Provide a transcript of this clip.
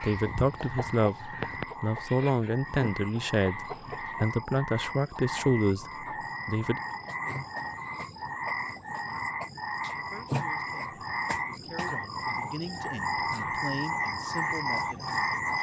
David talked to his love so long and tenderly said, and the planter shrugged his shoulders. David carried on from beginning to end in a plain and simple method